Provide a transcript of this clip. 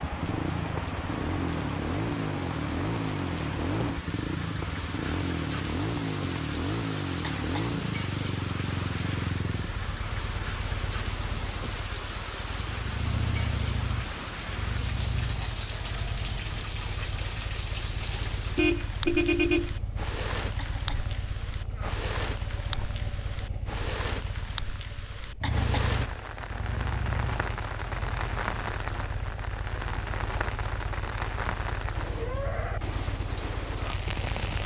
(no speech)